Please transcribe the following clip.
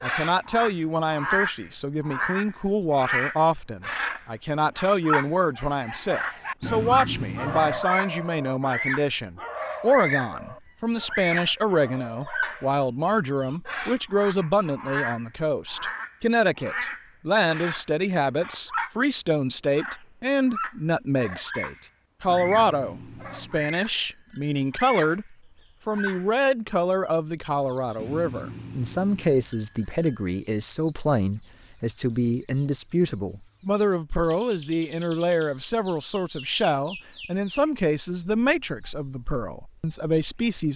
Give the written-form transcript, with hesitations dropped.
I cannot tell you when I am thirsty, so give me clean, cool water often. I cannot tell you in words when I am sick, so watch me, and by signs you may know my condition. Oregon, from the Spanish oregano, wild marjoram, which grows abundantly on the coast. Connecticut, land of steady habits, freestone state, and nutmeg state. Colorado, Spanish, meaning colored, from the red color of the Colorado River. In some cases, the pedigree is so plain as to be indisputable. Mother of pearl is the inner layer of several sorts of shell, and in some cases the matrix of the pearl, of a species